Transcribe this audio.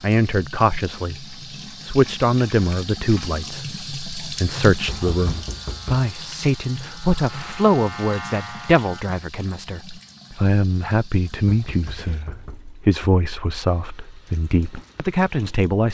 I entered cautiously, switched on the dimmer of the tube lights, and searched the room. By Satan, what a flow of words that devil driver can muster. I am happy to meet you, sir. His voice was soft and deep. At the captain's table I